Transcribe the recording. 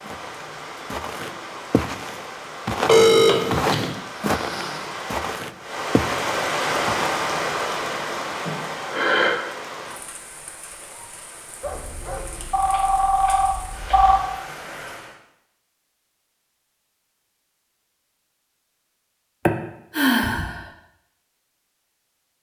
(no speech)